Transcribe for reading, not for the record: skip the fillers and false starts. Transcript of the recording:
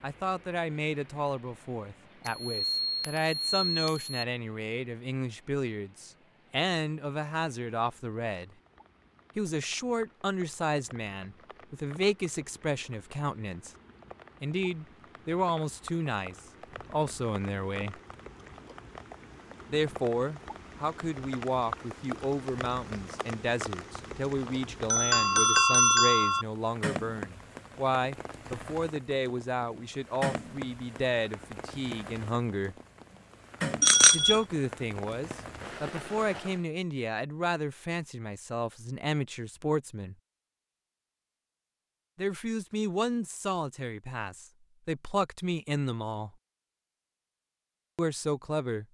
I thought that I made a tolerable fourth, at whist, that I had some notion at any rate of English billiards, and of a hazard off the red. He was a short, undersized man, with a vacant expression of countenance. Indeed, they were almost too nice, also in their way. Therefore, how could we walk with you over mountains and deserts till we reached a land where the sun's rays no longer burn? Why, before the day was out, we should all three be dead of fatigue and hunger. The joke of the thing was that before I came to India, I'd rather fancied myself as an amateur sportsman. They refused me one solitary pass. They plucked me in them all. You are so clever,